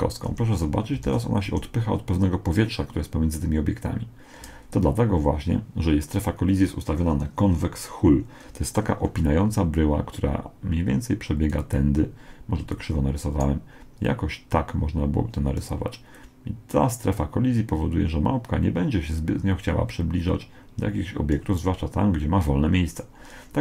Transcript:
kostką. Proszę zobaczyć, teraz ona się odpycha od pewnego powietrza, które jest pomiędzy tymi obiektami. To dlatego właśnie, że jej strefa kolizji jest ustawiona na convex hull. To jest taka opinająca bryła, która mniej więcej przebiega tędy. Może to krzywo narysowałem. Jakoś tak można byłoby to narysować. I ta strefa kolizji powoduje, że małpka nie będzie się zbytnio chciała przybliżać do jakichś obiektów, zwłaszcza tam, gdzie ma wolne miejsca.